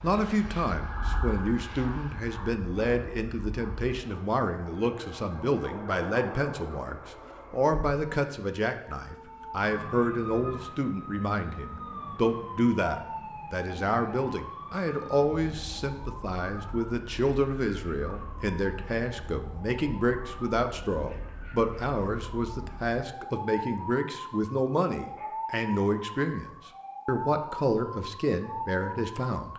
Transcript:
Not a few times, when a new student has been led into the temptation of marring the looks of some building by lead pencil marks or by the cuts of a jackknife, I have heard an old student remind him, "Don't do that. That is our building." I had always sympathized with the children of Israel in their task of making bricks without straw, but ours was the task of making bricks with no money and no experience. What color of skin merit is found.